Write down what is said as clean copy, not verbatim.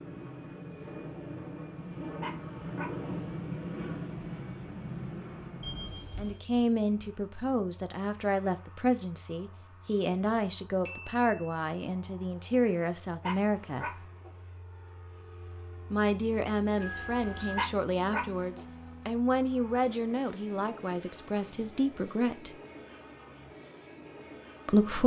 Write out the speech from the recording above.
and came in to propose that after I left the presidency, he and I should go up the Paraguay into the interior of South America. My dear MM's friend came shortly afterwards, and when he read your note, he likewise expressed his deep regret. Look